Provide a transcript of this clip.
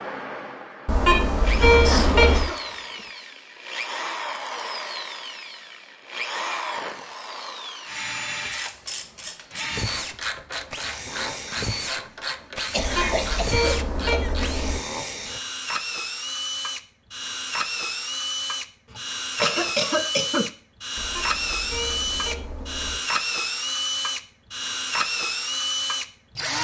(no speech)